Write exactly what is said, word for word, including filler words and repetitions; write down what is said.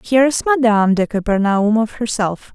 Here's Madame de Capernaum of herself.